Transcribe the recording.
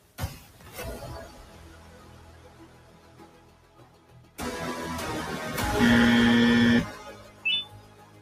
(no speech)